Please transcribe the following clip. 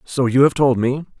So you have told me